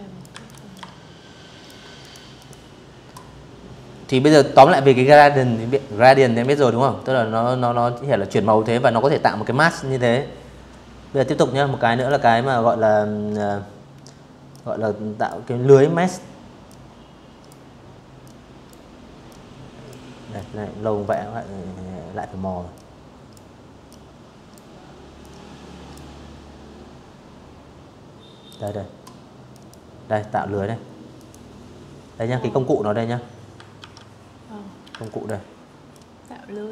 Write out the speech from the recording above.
Thì bây giờ tóm lại về cái gradient thì em biết rồi đúng không? Tức là nó hiện là chuyển màu thế và nó có thể tạo một cái mask như thế. Bây giờ tiếp tục nhá, một cái nữa là cái mà gọi là tạo cái lưới mesh. Đây, này, lâu vẽ lại phải mò. Đây. Đây, tạo lưới đây. Đây nhá, cái công cụ nó đây nhá. Công cụ đây. Tạo lưới.